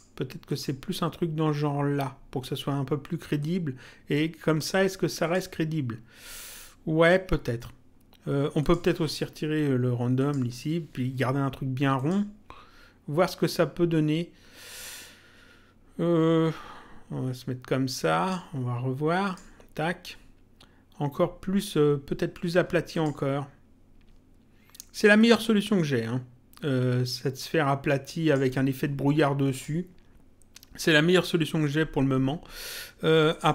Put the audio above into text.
Peut-être que c'est plus un truc dans ce genre-là, pour que ça soit un peu plus crédible. Et comme ça, est-ce que ça reste crédible? Ouais, peut-être. On peut peut-être aussi retirer le random ici, puis garder un truc bien rond. Voir ce que ça peut donner. On va se mettre comme ça. On va revoir. Tac. Encore plus, peut-être plus aplati encore. C'est la meilleure solution que j'ai. Hein. Cette sphère aplatie avec un effet de brouillard dessus. C'est la meilleure solution que j'ai pour le moment.